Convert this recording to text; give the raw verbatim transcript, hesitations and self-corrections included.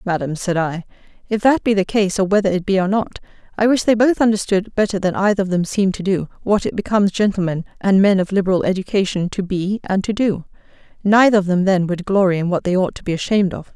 "Madam," said I, "if that be the case, or whether it be or not, I wish they both understood, better than either of them seem to do, what it becomes gentlemen and men of liberal education to be and to do. Neither of them then would glory in what they ought to be ashamed of."